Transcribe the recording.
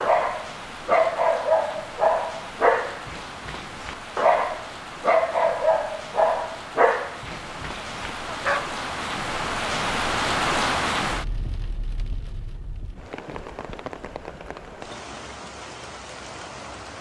(no speech)